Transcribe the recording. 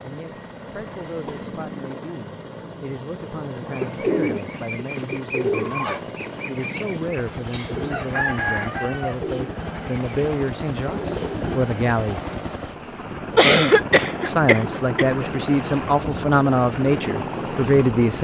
And yet, frightful though this spot may be, it is looked upon as a kind of paradise by the men whose days are numbered. It is so rare for them to leave the Lion's Den for any other place than the Barrier St. Jacques or the galleys. Silence, like that which precedes some awful phenomena of nature, pervaded the assembly.